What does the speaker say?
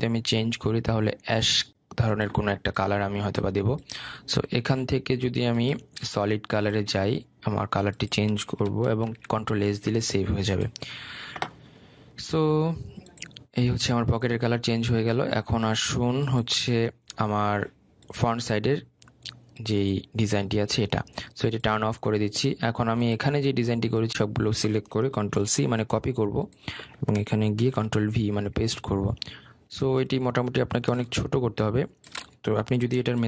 আমি চেঞ্জ করি তাহলে অ্যাশ ধরনের কোনো একটা কালার আমি হয়তো বা দেবো। সো এখান থেকে যদি আমি সলিড কালারে যাই, আমার কালারটি চেঞ্জ করব এবং Ctrl+S দিলে সেভ হয়ে যাবে। সো এই হচ্ছে আমার পকেটের কালার চেঞ্জ হয়ে গেল। এখন আসুন হচ্ছে আমার ফ্রন্ট সাইডের যেই ডিজাইনটি আছে এটা। সো এটা টার্ন অফ করে দিচ্ছি। এখন আমি এখানে যে ডিজাইনটি করেছি সবগুলো সিলেক্ট করে Ctrl+C মানে কপি করব এবং এখানে গিয়ে Ctrl+V মানে পেস্ট করব। সো এটি মোটামুটি আপনাকে অনেক ছোট করতে হবে। তো আপনি যদি এটার